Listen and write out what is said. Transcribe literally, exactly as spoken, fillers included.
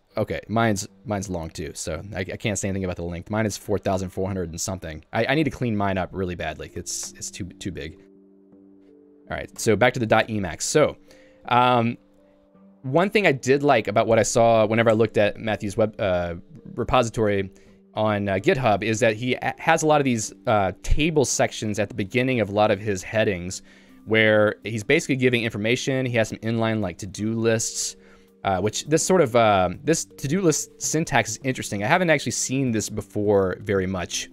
Okay, mine's mine's long too, so I, I can't say anything about the length. Mine is four thousand four hundred and something. I, I need to clean mine up really badly. It's it's too too big. All right, so back to the .emacs. So, um, one thing I did like about what I saw whenever I looked at Matthew's web uh, repository on uh, GitHub is that he has a lot of these uh, table sections at the beginning of a lot of his headings, where he's basically giving information. He has some inline like to-do lists. Uh, which this sort of, uh, this to-do list syntax is interesting. I haven't actually seen this before very much